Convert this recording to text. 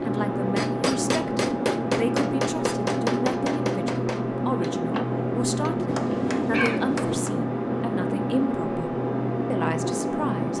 and like the men who respected, they could be trusted to do nothing individual, original, or startling, nothing unforeseen, and nothing improper. Realized to surprise